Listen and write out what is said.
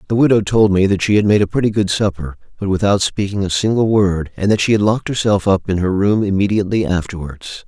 The widow told me that she had made a pretty good supper, but without speaking a single word, and that she had locked herself up in her room immediately afterwards.